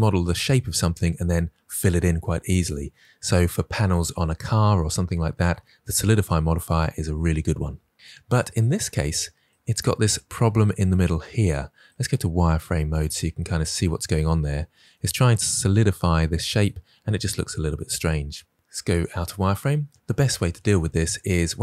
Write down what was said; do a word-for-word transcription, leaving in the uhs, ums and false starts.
model the shape of something and then fill it in quite easily. So for panels on a car or something like that, the solidify modifier is a really good one. But in this case, it's got this problem in the middle here. Let's go to wireframe mode so you can kind of see what's going on there. It's trying to solidify this shape and it just looks a little bit strange. Let's go out of wireframe. The best way to deal with this is